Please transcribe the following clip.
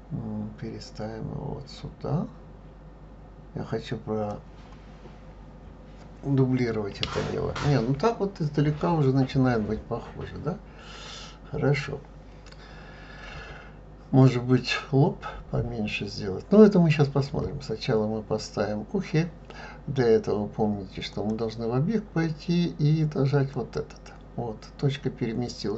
Переставим его вот сюда. Я хочу продублировать это дело. Не, ну так вот издалека уже начинает быть похоже, да? Хорошо. Может быть, лоб поменьше сделать. Ну, это мы сейчас посмотрим. Сначала мы поставим ухи. Для этого помните, что мы должны в объект пойти и нажать вот этот. Вот, точка переместилась.